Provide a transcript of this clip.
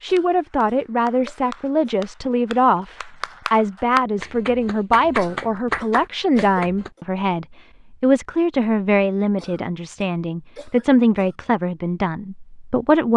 She would have thought it rather sacrilegious to leave it off, as bad as forgetting her Bible or her collection dime. Her head. It was clear to her very limited understanding that something very clever had been done, but what it